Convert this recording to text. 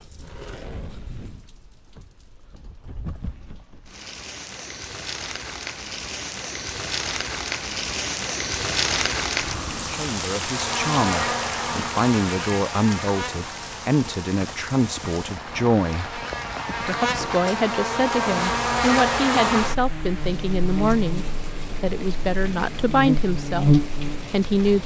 Chamber of his charmer, and finding the door unbolted, entered in a transport of joy. The Hooks boy had just said to him, in what he had himself been thinking in the morning, that it was better not to bind himself, and he knew